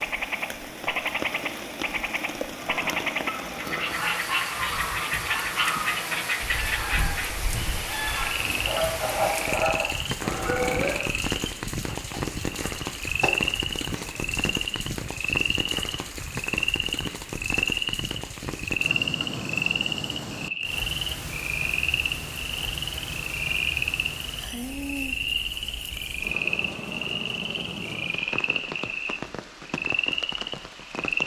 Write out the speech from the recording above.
(no speech)